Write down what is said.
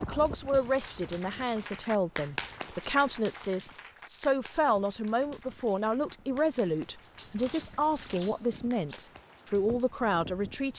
The clogs were arrested in the hands that held them. The countenances, so fell not a moment before, now looked irresolute, and as if asking what this meant. Through all the crowd a retreating